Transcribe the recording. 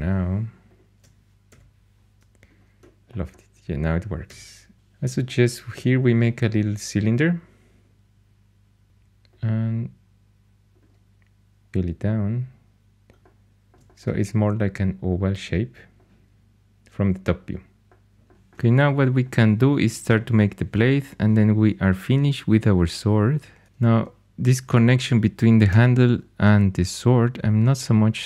now. Loved it. Yeah, now it works. I suggest here we make a little cylinder and fill it down. So it's more like an oval shape from the top view. Okay, now what we can do is start to make the blade, and then we are finished with our sword. Now, this connection between the handle and the sword, I'm not so much